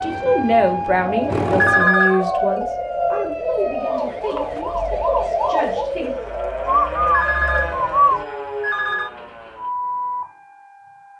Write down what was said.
Did you know, Brownie, was amused once? I really begin to think I must have misjudged things.